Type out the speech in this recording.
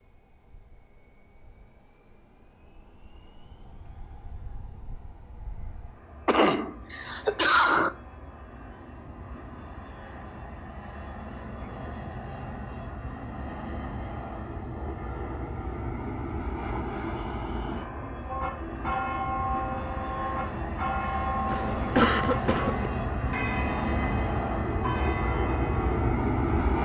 (no speech)